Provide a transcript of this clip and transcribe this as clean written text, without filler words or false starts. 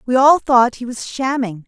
We all thought he was shamming.